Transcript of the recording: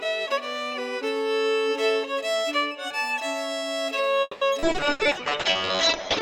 (no speech)